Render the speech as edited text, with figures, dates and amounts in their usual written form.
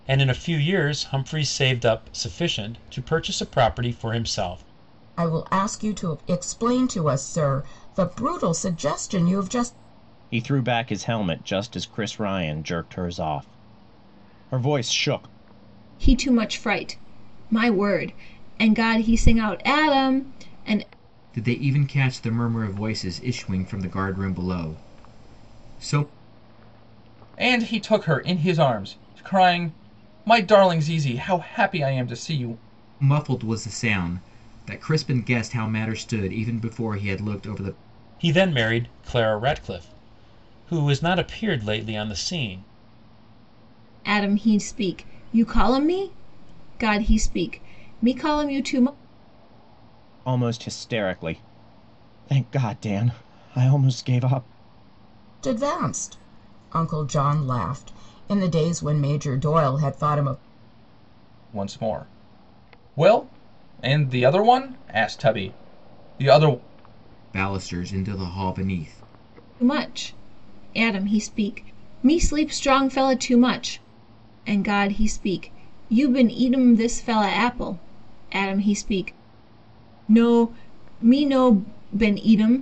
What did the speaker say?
and in a few years Humphreys saved up sufficient to purchase a property for himself. I will ask you to explain to us, sir, the brutal suggestion you have just... He threw back his helmet just as Chris Ryan jerked hers off. Her voice shook. He too much fright. My word. And God, he sing out, Adam! And... Did they even catch the murmur of voices issuing from the guard room below? So... And he took her in his arms, crying, My darling Zizi, how happy I am to see you. Muffled was the sound, that Crispin guessed how matters stood even before he had looked over the... He then married Clara Ratcliffe, who has not appeared lately on the scene. Adam, he speak. You call him me? God, he speak. Me call him you too much. Almost hysterically. Thank God, Dan. I almost gave up. Advanced. Uncle John laughed, in the days when Major Doyle had thought him a... Once more. Well, and the other one? Asked Tubby. The other... Balusters into the hall beneath. Too much. Adam, he speak. Me sleep strong fella too much. And God, he speak. You been eatin' this fella apple. Adam, he speak. No, me no been eat 'em.